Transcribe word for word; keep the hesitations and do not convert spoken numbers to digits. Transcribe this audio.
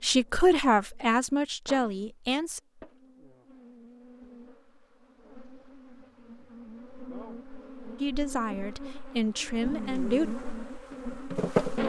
She could have as much jelly and... she desired in trim and beauty.